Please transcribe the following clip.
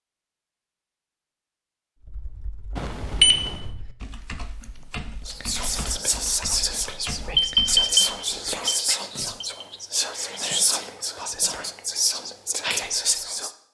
(no speech)